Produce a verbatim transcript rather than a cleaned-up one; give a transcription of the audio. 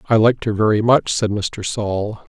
"I liked her very much," said Mister Saul.